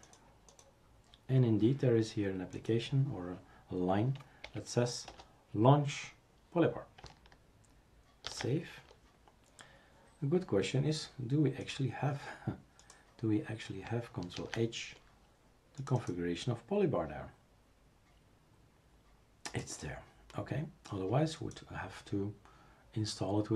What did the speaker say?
And indeed there is here an application or a line that says launch Polybar. Save. A good question is, do we actually have Ctrl H, the configuration of Polybar there? It's there. Okay, otherwise we would have to install it with